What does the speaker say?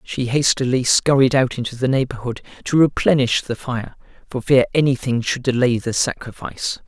She hastily scurried out into the neighborhood to replenish the fire, for fear anything should delay the sacrifice.